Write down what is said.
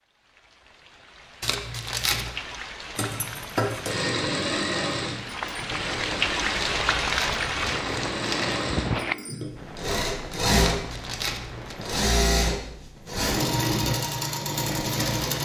(no speech)